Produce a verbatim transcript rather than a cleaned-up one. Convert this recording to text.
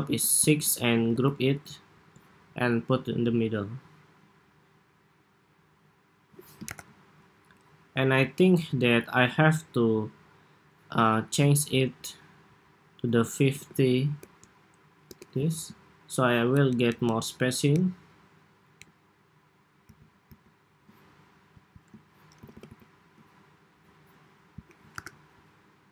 is six and group it and put in the middle. And I think that I have to uh, change it to the fifty this, so I will get more spacing.